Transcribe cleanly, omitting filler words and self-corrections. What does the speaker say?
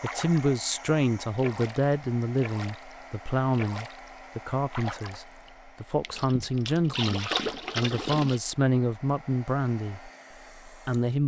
The timbers strain to hold the dead and the living, the ploughmen, the carpenters, the fox-hunting gentlemen, and the farmers smelling of mutton brandy, and the